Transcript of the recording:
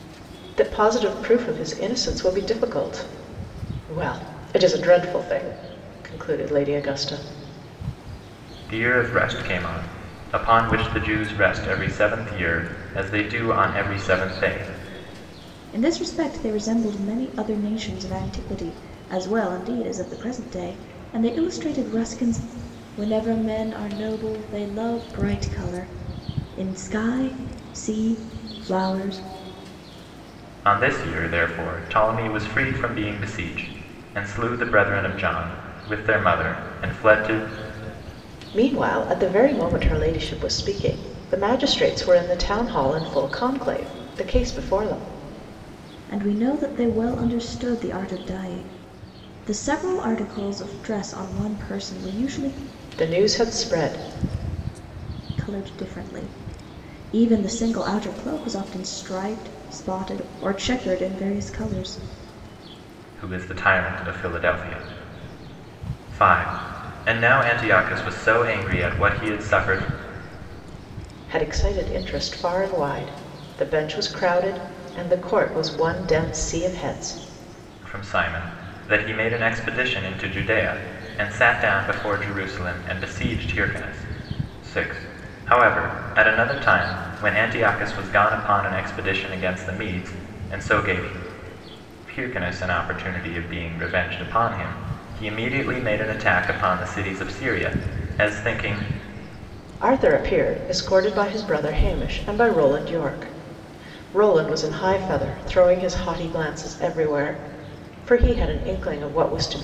that positive proof of his innocence will be difficult. Well, it is a dreadful thing, concluded Lady Augusta. The year of rest came on, upon which the Jews rest every 7th year, as they do on every 7th day. In this respect they resembled many other nations of antiquity, as well indeed as of the present day, and they illustrated Ruskin's "Whenever men are noble, they love bright color, in sky, sea, flowers." On this year, therefore, Ptolemy was freed from being besieged, and slew the brethren of John, with their mother, and fled to... Meanwhile, at the very moment her ladyship was speaking, the magistrates were in the town hall in full conclave, the case before them. And we know that they well understood the art of dyeing. The several articles of dress on one person were usually... The news had spread. Colored differently. Even the single outer cloak was often striped, spotted, or checkered in various colors. Who is the tyrant of Philadelphia? 5. And now Antiochus was so angry at what he had suffered, had excited interest far and wide. The bench was crowded, and the court was one dense sea of heads. From Simon, that he made an expedition into Judea, and sat down before Jerusalem, and besieged Hyrcanus. 6. However, at another time, when Antiochus was gone upon an expedition against the Medes, and so gave Hyrcanus an opportunity of being revenged upon him, he immediately made an attack upon the cities of Syria, as thinking... Arthur appeared, escorted by his brother Hamish, and by Roland York. Roland was in high feather, throwing his haughty glances everywhere, for he had an inkling of what was to